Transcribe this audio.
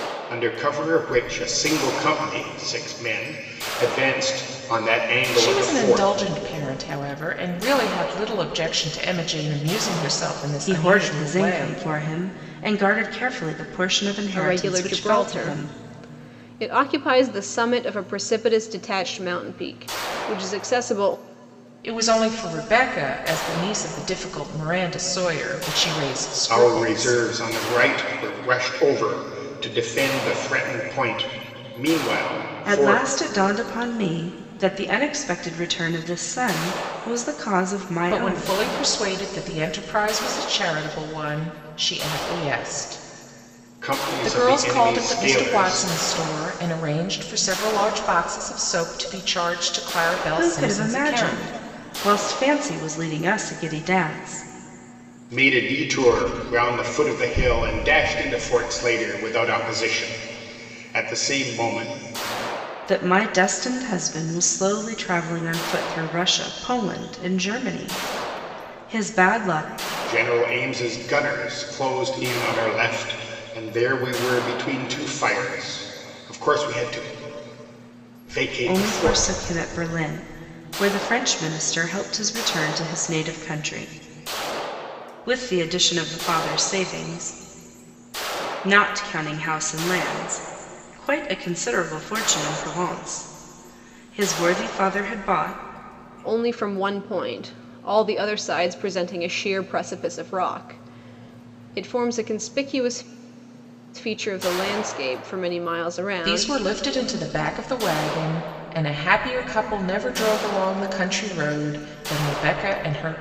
under cover of which a single company, 6 men, advanced on that angle of the fort. She was an indulgent parent, however, and really had little objection to Imogen amusing herself in this unusual way. He hoarded his income for him, and guarded carefully the portion of inheritance which fell to him. It occupies the summit of a precipitous detached mountain peak, which is accessible. It was only for Rebecca, as the niece of the difficult Miranda Sawyer, that she raised scruples. Our reserves on the right were rushed over to defend the threatened point. Meanwhile, at last it dawned upon me that the unexpected return of this son was the cause of my own. But when fully persuaded that the enterprise was a charitable one, she acquiesced. The girls called at the Mr. Watson's store and arranged for several large boxes of soap to be charged to Clara Belle Simpson's account, whilst Fancy was leading us a giddy dance. Made a detour round the foot of the hill and dashed into Fort Slater without opposition. At the same moment that my destined husband was slowly traveling on foot through Russia, Poland, and Germany. His bad luck. General Ames's gunners closed in on our left, and there we were between 2 fires. Of course we had to vacate the fort. Only forsook him at Berlin, where the French minister helped his return to his native country, with the addition of the father's savings, not counting house and lands, quite a considerable fortune in Provence. His worthy father had bought, only from one point, all the other sides presenting a sheer precipice of rock. It forms a conspicuous feature of the landscape for many miles around. These were lifted into the back of the wagon, and a happier couple never drove along the country road than Rebecca and her